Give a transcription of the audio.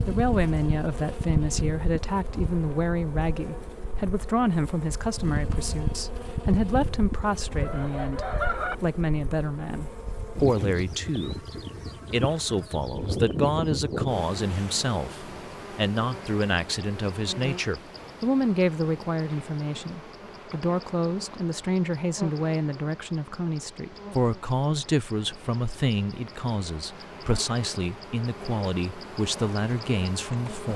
The railway mania of that famous year had attacked even the wary Raggy, had withdrawn him from his customary pursuits, and had left him prostrate in the end, like many a better man. Poor Larry, too. It also follows that God is a cause in himself, and not through an accident of his nature. The woman gave the required information. The door closed, and the stranger hastened away in the direction of Coney Street. For a cause differs from a thing it causes, precisely in the quality which the latter gains from the former.